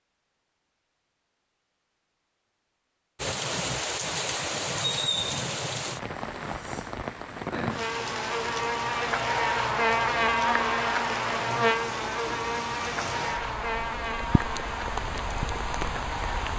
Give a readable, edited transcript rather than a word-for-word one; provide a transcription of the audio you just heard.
(no speech)